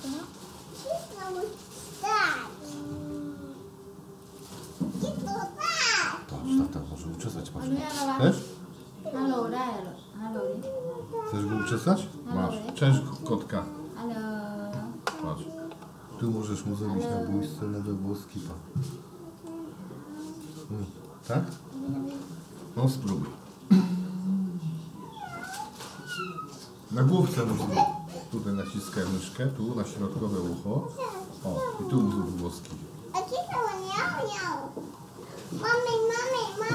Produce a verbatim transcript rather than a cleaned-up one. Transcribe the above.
Tata może uczesać, patrz. Chcesz? Halo, daj, halo. Chcesz go uczesać? Masz. Cześć, kotka. Halo. Patrz. Tu możesz mu zrobić na bójce lewe włoski, pa. Hmm. Tak? No spróbuj. Na główce mu zrób. Tutaj naciskaj myszkę, tu na środkowe ucho. O, i tu mu zrób włoski.